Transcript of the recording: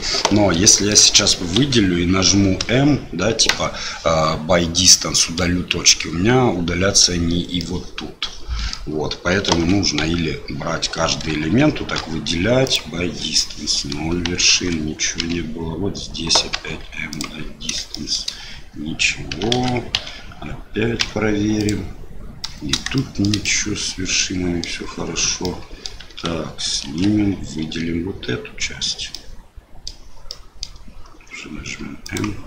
Но если я сейчас выделю и нажму M, да, типа by distance, удалю точки, у меня удалятся они и вот тут. Вот, поэтому нужно или брать каждый элемент, вот так выделять, by distance, 0 вершин, ничего не было. Вот здесь опять M, by distance, ничего. Опять проверим. И тут ничего, с вершинами все хорошо. Так, снимем, выделим вот эту часть. Нажмем M.